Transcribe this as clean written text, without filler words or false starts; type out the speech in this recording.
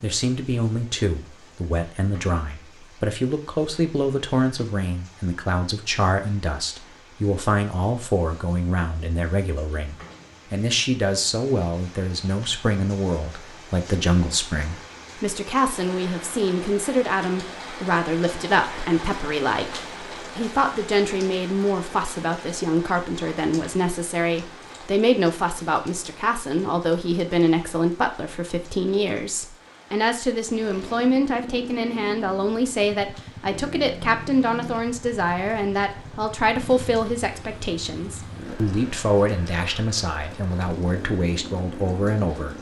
There seem to be only two, the wet and the dry, but if you look closely below the torrents of rain and the clouds of char and dust, you will find all four going round in their regular ring. And this she does so well that there is no spring in the world like the jungle spring. Mr. Casson, we have seen, considered Adam rather lifted up and peppery-like. He thought the gentry made more fuss about this young carpenter than was necessary. They made no fuss about Mr. Casson, although he had been an excellent butler for 15 years. And as to this new employment I've taken in hand, I'll only say that I took it at Captain Donnithorne's desire, and that I'll try to fulfill his expectations. Who leaped forward and dashed him aside, and without word to waste rolled over and over,